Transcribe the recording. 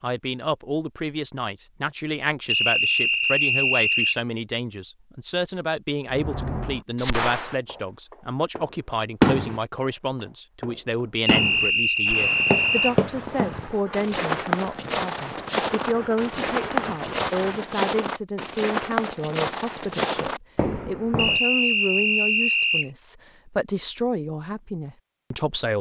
I had been up all the previous night, naturally anxious about the ship threading her way through so many dangers, uncertain about being able to complete the number of our sledge dogs, and much occupied in closing my correspondence, to which there would be an end for at least a year. The doctor says poor Denton cannot recover. If you're going to take to heart all the sad incidents we encounter on this hospital ship, it will not only ruin your usefulness, but destroy your happiness. Topsail.